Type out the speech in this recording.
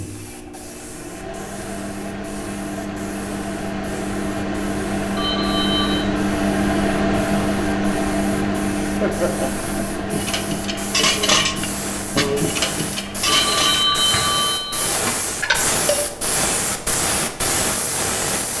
(no speech)